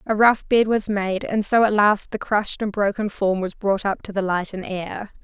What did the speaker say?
A rough bed was made, and so at last the crushed and broken form was brought up to the light and air.